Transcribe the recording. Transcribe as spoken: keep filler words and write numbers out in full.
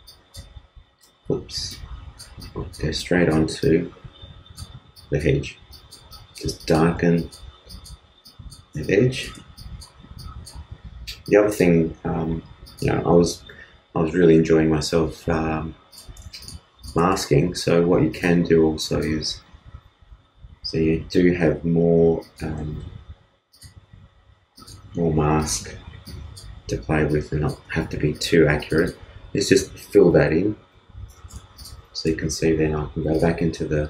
Oops. I'll go straight onto the edge. Just darken the edge. The other thing, um, you know, I was I was really enjoying myself um, masking. So what you can do also is, so you do have more um, more mask to play with and not have to be too accurate. Let's just fill that in. So you can see then I can go back into the